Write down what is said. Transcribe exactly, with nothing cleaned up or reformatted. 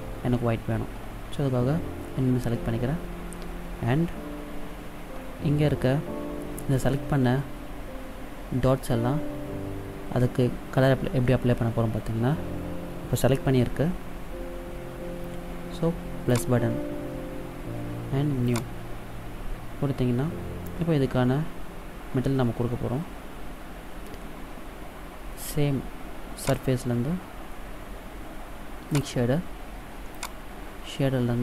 எனக்கு ஒயிட் வேணும். ஸோ அதுக்காக இன்னும் செலக்ட் பண்ணிக்கிறேன். அண்ட் இங்கே இருக்க இந்த செலக்ட் பண்ண டாட்ஸ் எல்லாம் அதுக்கு கலர் அப்ளை எப்படி அப்ளை பண்ண போகிறோம் பார்த்திங்கன்னா, இப்போ செலக்ட் பண்ணியிருக்கு. So plus button and new கொடுத்திங்கன்னா இப்போ இதுக்கான மெட்டல் நம்ம கொடுக்க போகிறோம். Same சர்ஃபேஸ்லேருந்து mix shader ஷேடர்லேருந்து